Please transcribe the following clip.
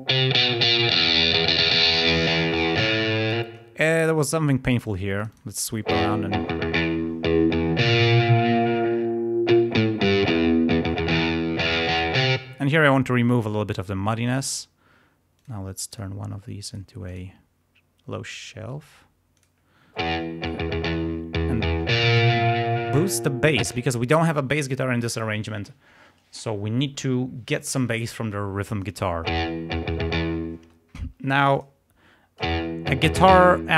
There was something painful here. Let's sweep around and... And here I want to remove a little bit of the muddiness. Now let's turn one of these into a low shelf. And boost the bass, because we don't have a bass guitar in this arrangement. So we need to get some bass from the rhythm guitar. Now, a guitar